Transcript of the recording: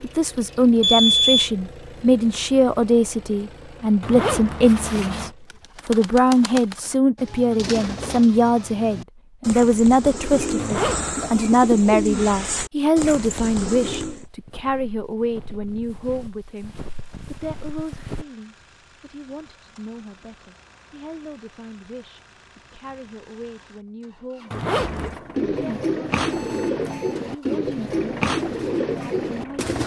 But this was only a demonstration made in sheer audacity and blitzen insolence, for the brown head soon appeared again some yards ahead, and there was another twist of it, and another merry laugh. He held no defined wish to carry her away to a new home with him, but there arose a feeling that he wanted to know her better. He held no defined wish to carry her away to a new home with him, but there arose a feeling that he wanted to know her better.